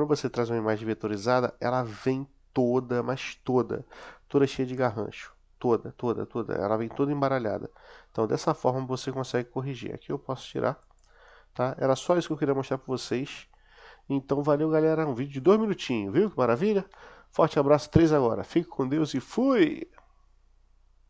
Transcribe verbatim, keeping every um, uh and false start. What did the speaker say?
Quando você traz uma imagem vetorizada, ela vem toda, mas toda, toda cheia de garrancho. Toda, toda, toda. Ela vem toda embaralhada. Então, dessa forma, você consegue corrigir. Aqui eu posso tirar. Tá? Era só isso que eu queria mostrar para vocês. Então, valeu, galera. Um vídeo de dois minutinhos. Viu que maravilha? Forte abraço, três agora. Fique com Deus e fui!